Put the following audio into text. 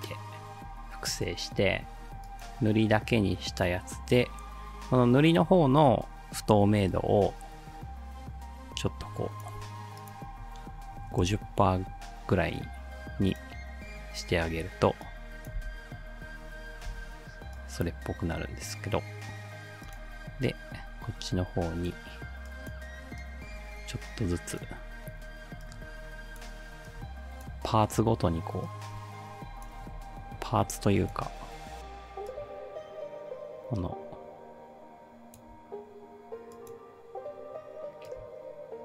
って複製して塗りだけにしたやつで、この塗りの方の不透明度をちょっとこう 50% ぐらいにしてあげるとそれっぽくなるんですけど、でこっちの方にちょっとずつパーツごとにこうパーツというかこの